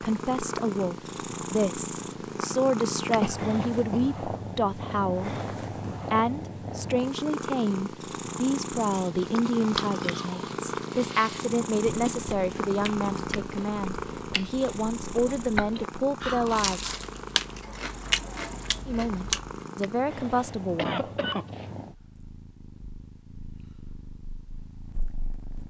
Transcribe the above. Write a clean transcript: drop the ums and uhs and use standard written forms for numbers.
confessed a wolf, this, sore distressed when he would weep, doth howl; and, strangely tame, these prowl the Indian tiger's mates. This accident made it necessary for the young man to take command, and he at once ordered the men to pull for their lives. Any moment is a very combustible one.